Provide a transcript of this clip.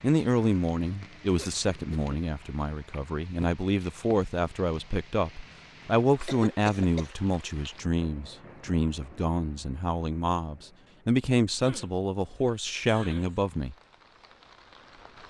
In the early morning, it was the second morning after my recovery, and I believe the fourth after I was picked up, I woke through an avenue of tumultuous dreams of guns and howling mobs, and became sensible of a hoarse shouting above me.